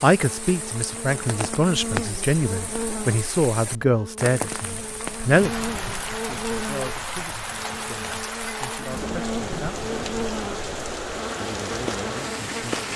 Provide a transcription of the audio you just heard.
I could speak to Mr. Franklin's astonishment was genuine when he saw how the girl stared at him. Penelope.